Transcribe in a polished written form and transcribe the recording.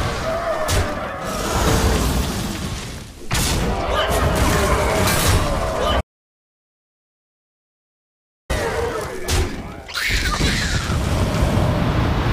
(no speech)